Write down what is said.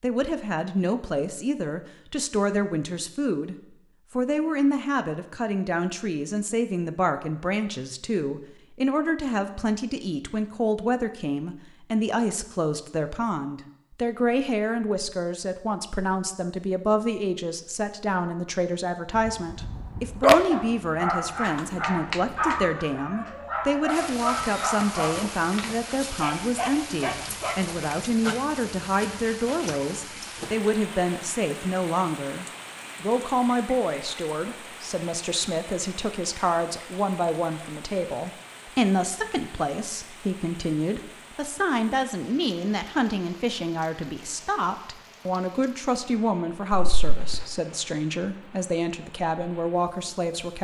They would have had no place either to store their winter's food, for they were in the habit of cutting down trees and saving the bark and branches too, in order to have plenty to eat when cold weather came and the ice closed their pond. Their gray hair and whiskers at once pronounced them to be above the ages set down in the trader's advertisement. If Brownie Beaver and his friends had neglected their dam, they would have walked up some day and found that their pond was empty, and without any water to hide their doorways, they would have been safe no longer. "Go call my boy, steward," said Mr. Smith as he took his cards one by one from the table. "In the second place," he continued, "the sign doesn't mean that hunting and fishing are to be stopped." "Want a good trusty woman for house service," said the stranger, as they entered the cabin where Walker's slaves were kept.